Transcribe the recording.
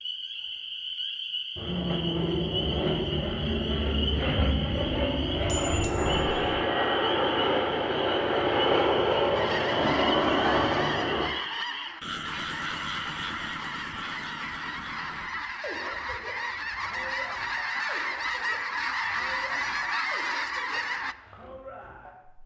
(no speech)